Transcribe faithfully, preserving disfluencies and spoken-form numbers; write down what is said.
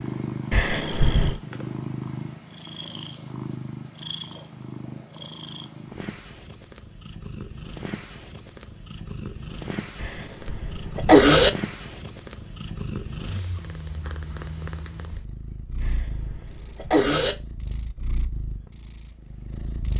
(no speech)